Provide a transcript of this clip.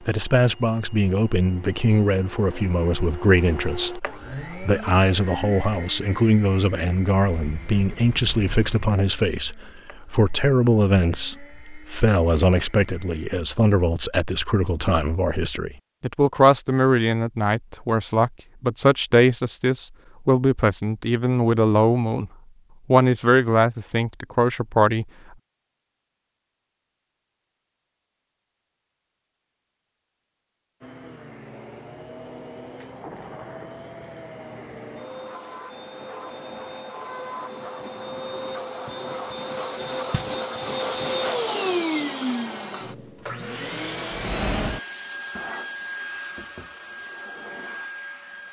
A dispatch box being opened, the king read for a few moments with great interest. The eyes of the whole house, including those of Anne Garland, being anxiously fixed upon his face, for terrible events fell as unexpectedly as thunderbolts at this critical time of our history. It will cross the meridian at night, worse luck, but such days as this will be pleasant, even with a low moon. One is very glad to think the Crosier party